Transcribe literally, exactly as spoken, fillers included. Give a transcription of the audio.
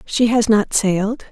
She has not sailed?